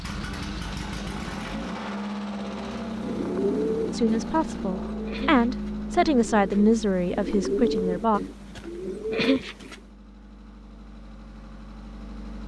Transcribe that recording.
as soon as possible, and, setting aside the misery of his quitting their box,